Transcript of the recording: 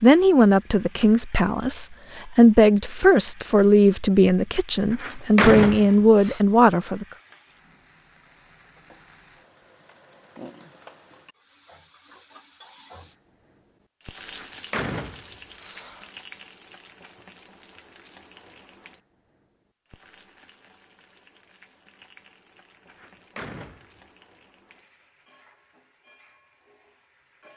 Then he went up to the king's palace and begged first for leave to be in the kitchen and bring in wood and water for the cook.